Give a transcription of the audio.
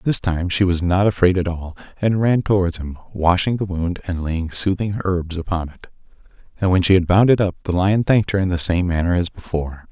This time she was not afraid at all, and ran towards him, washing the wound and laying soothing herbs upon it. And when she had bound it up, the lion thanked her in the same manner as before.